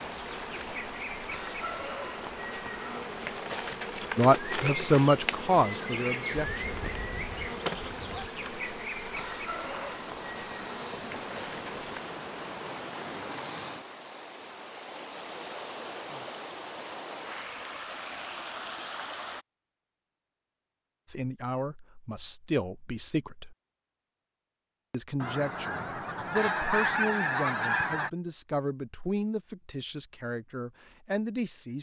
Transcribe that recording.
not have so much cause for their objection. In the hour must still be secret. It is conjecture that a personal resemblance has been discovered between the fictitious character and the deceased